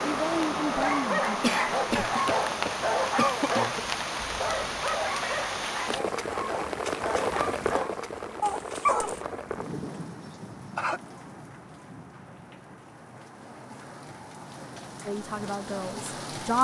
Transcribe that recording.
And talk about girls.